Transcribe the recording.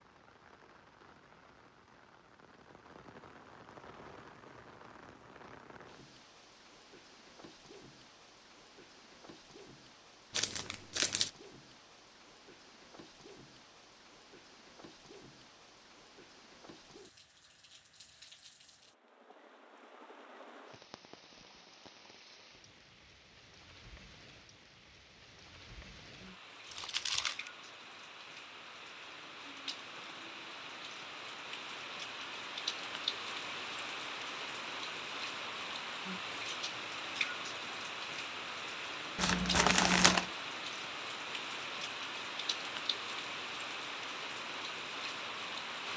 (no speech)